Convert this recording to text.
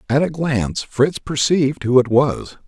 At a glance, Fritz perceived who it was.